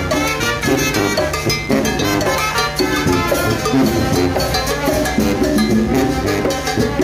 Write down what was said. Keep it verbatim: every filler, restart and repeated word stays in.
(no speech)